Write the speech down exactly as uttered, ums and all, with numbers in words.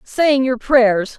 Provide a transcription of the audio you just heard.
saying your prayers,